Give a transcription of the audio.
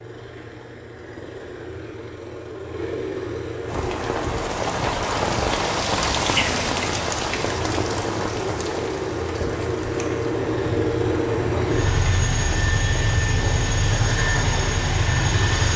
(no speech)